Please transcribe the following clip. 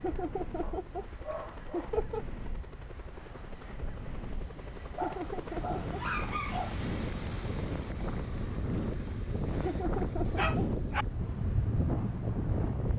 (no speech)